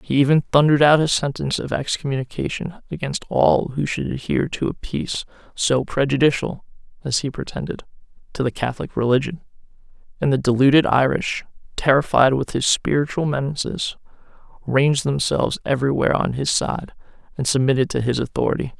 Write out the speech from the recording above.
He even thundered out a sentence of excommunication against all who should adhere to a peace so prejudicial, as he pretended, to the Catholic religion. And the deluded Irish, terrified with his spiritual menaces, ranged themselves everywhere on his side and submitted to his authority.